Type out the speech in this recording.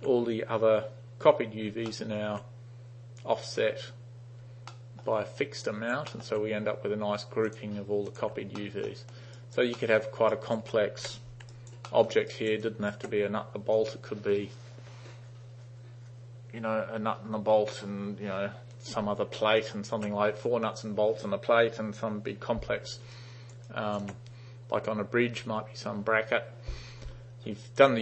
all the other copied UVs are now offset by a fixed amount, and so we end up with a nice grouping of all the copied UVs. So you could have quite a complex object here. It didn't have to be a nut and a bolt. It could be, a nut and a bolt and, some other plate and something like 4 nuts and bolts and a plate, and some big complex, like on a bridge might be some bracket. You've done the